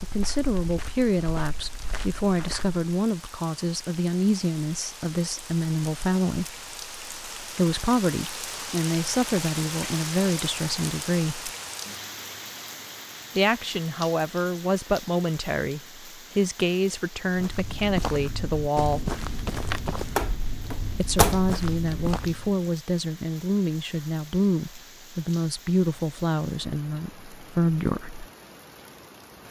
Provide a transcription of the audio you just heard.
A considerable period elapsed before I discovered one of the causes of the uneasiness of this amenable family. It was poverty, and they suffered that evil in a very distressing degree. The action, however, was but momentary. His gaze returned mechanically to the wall. It surprised me that what before was desert and gloomy should now bloom with the most beautiful flowers and verdure.